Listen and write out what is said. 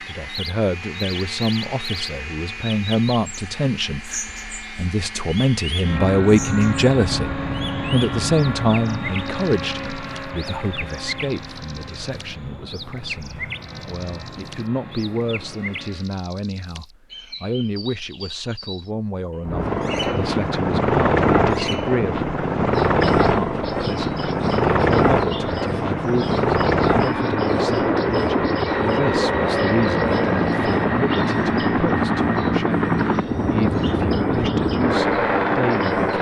Rudolph had heard that there was some officer who was paying her marked attention, and this tormented him by awakening jealousy, and at the same time encouraged him with the hope of escape from the deception that was oppressing him. Well, it could not be worse than it is now, anyhow. I only wish it was settled one way or another. This letter was mildly disagreeable, not pleasant. Another 25 rubles, and offered her a second and this was the reason he did not feel at liberty to propose to Gorshagin, even if he wished to do so.